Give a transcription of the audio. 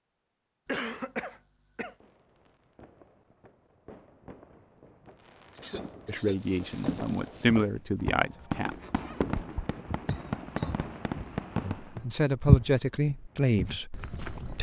This radiation is somewhat similar to the eyes of Cap. He said apologetically, "Slaves.